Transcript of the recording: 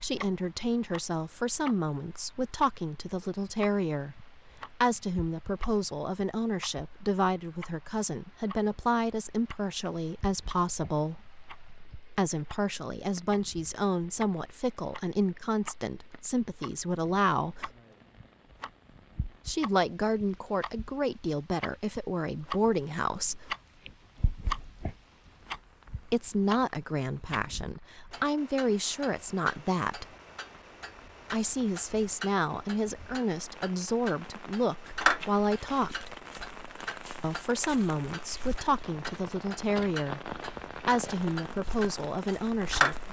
She entertained herself for some moments with talking to the little terrier, as to whom the proposal of an ownership divided with her cousin had been applied as impartially as possible, as impartially as Bunchie's own somewhat fickle and inconstant sympathies would allow. She'd like Garden Court a great deal better if it were a boarding house. It's not a grand passion. I'm very sure it's not that. I see his face now and his earnest, absorbed look while I talked. For some moments with talking to the little terrier, as to whom the proposal of an ownership